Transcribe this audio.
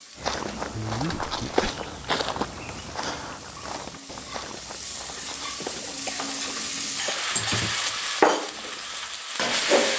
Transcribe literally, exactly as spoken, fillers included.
(no speech)